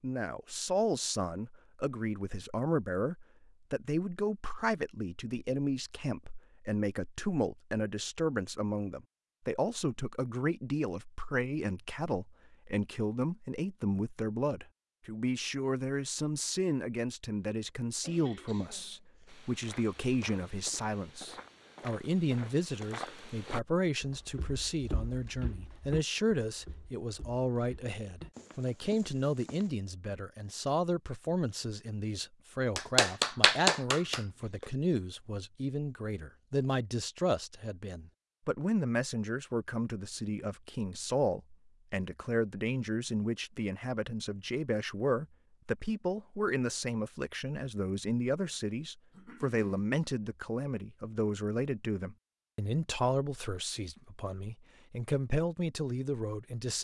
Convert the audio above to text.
Now Saul's son agreed with his armor-bearer that they would go privately to the enemy's camp and make a tumult and a disturbance among them. They also took a great deal of prey and cattle, and killed them and ate them with their blood. To be sure there is some sin against him that is concealed from us, which is the occasion of his silence. Our Indian visitors made preparations to proceed on their journey, and assured us it was all right ahead. When I came to know the Indians better and saw their performances in these frail craft, my admiration for the canoes was even greater than my distrust had been. But when the messengers were come to the city of King Saul, and declared the dangers in which the inhabitants of Jabesh were, the people were in the same affliction as those in the other cities, for they lamented the calamity of those related to them. An intolerable thirst seized upon me, and compelled me to leave the road and descend